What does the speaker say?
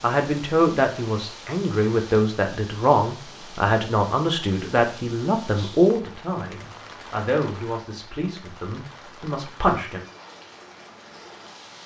I had been told that he was angry with those that did wrong. I had not understood that he loved them all the time. Although he was displeased with them, he must punish them.